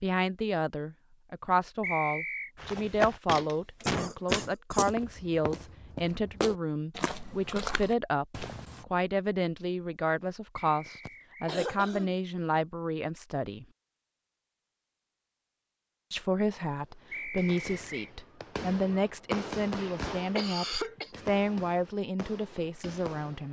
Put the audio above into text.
behind the other. Across the hall, Jimmie Dale followed, and close at Carling's heels entered the room, which was fitted up, quite evidently regardless of cost, as a combination library and study. He reached for his hat beneath his seat, and the next instant he was standing up, staring wildly into the faces around him.